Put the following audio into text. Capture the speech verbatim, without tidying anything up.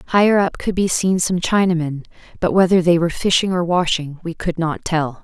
Higher up could be seen some Chinamen, but whether they were fishing or washing, we could not tell.